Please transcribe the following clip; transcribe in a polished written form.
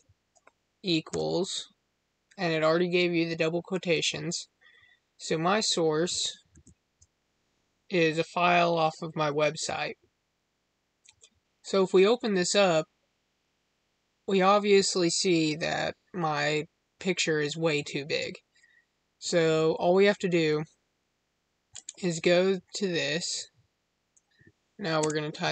equals, and it already gave you the double quotations. So my source is a file off of my website. So if we open this up, we obviously see that my picture is way too big. So all we have to do is go to this. Now we're going to type